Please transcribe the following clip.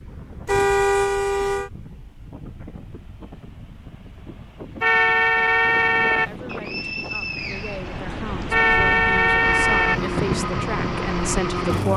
Center of the